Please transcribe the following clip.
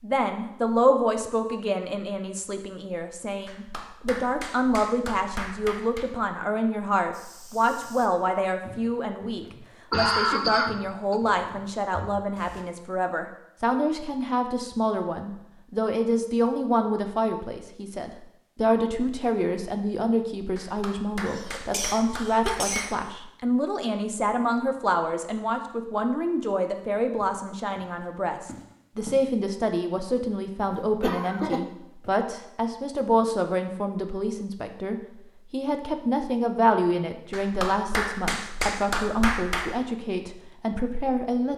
Then the low voice spoke again in Annie's sleeping ear, saying, "The dark, unlovely passions you have looked upon are in your heart. Watch well why they are few and weak, lest they should darken your whole life and shut out love and happiness forever." "Saunders can have the smaller one, though it is the only one with a fireplace," he said. "There are the 2 terriers and the underkeeper's Irish mongrel that's on to rats like a flash." And little Annie sat among her flowers and watched with wondering joy the fairy blossom shining on her breast. The safe in the study was certainly found open and empty, but, as Mr. Bolsover informed the police inspector, he had kept nothing of value in it during the last 6 months, had got her uncle to educate and prepare a